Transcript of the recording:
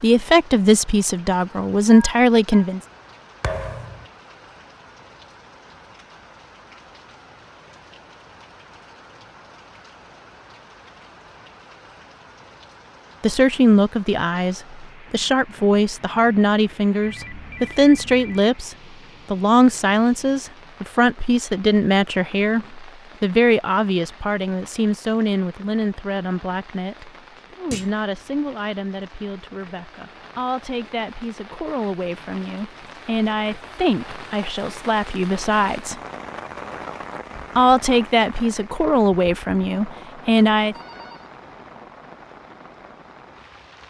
The effect of this piece of doggerel was entirely convincing. The searching look of the eyes, the sharp voice, the hard knotty fingers, the thin straight lips, the long silences, the front piece that didn't match her hair, the very obvious parting that seemed sewn in with linen thread on black net. There was not a single item that appealed to Rebecca. I'll take that piece of coral away from you, and I think I shall slap you besides. I'll take that piece of coral away from you, and